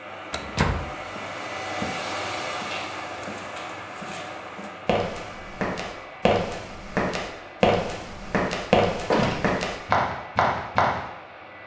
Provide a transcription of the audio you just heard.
(no speech)